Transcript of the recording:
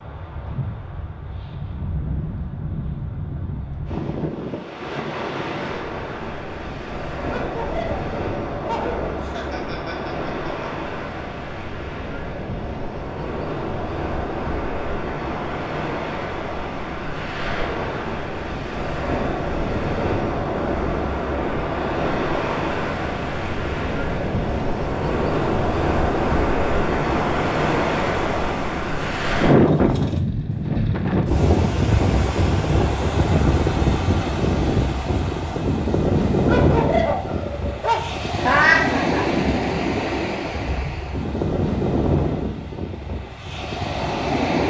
(no speech)